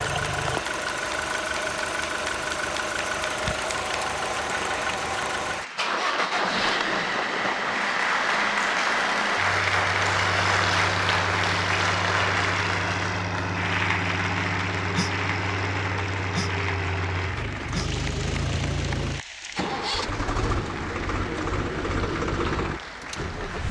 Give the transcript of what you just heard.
(no speech)